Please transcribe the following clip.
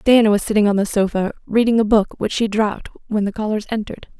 Diana was sitting on the sofa, reading a book which she dropped when the callers entered.